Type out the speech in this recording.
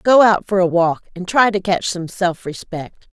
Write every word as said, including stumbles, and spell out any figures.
Go out for a walk and try to catch some self-respect.